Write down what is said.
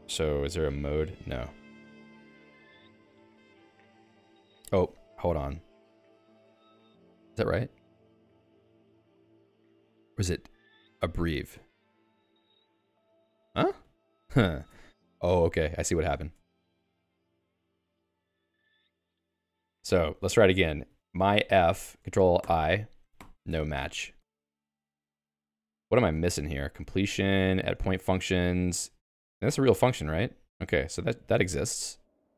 So is there a mode? No. Oh, hold on. Is that right? Or is it abbrev? Huh? Huh. Oh, okay. I see what happened. So let's try it again. My F, Control I, no match. What am I missing here? Completion, at point functions. That's a real function, right? Okay, so that exists.